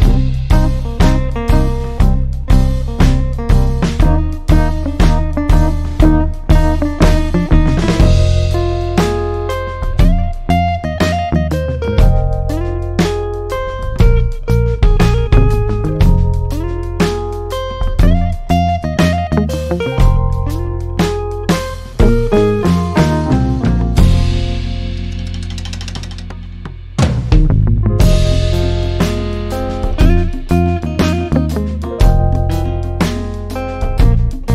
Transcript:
(no speech)